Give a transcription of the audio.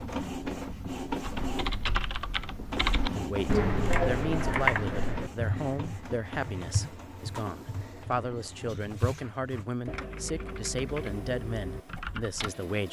Wait, their means of livelihood, their home, their happiness is gone. Fatherless children, broken-hearted women, sick, disabled, and dead men. This is the wage